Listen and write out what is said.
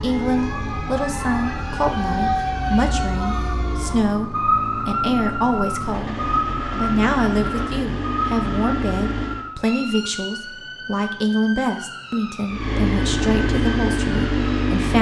England, little sun, cold night, much rain, snow, and air always cold. But now I live with you, have warm bed, plenty victuals, like England best. Remington then went straight to the hostelry and found